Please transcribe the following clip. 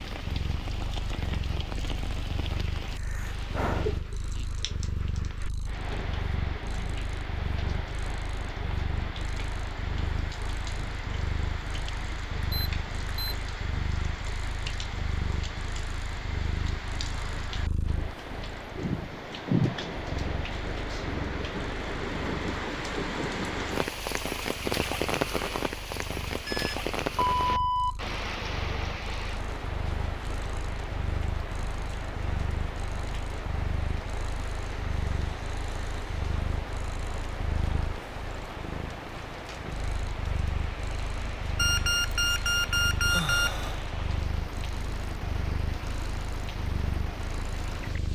(no speech)